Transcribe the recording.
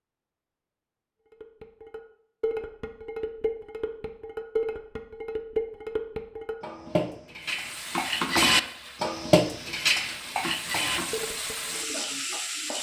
(no speech)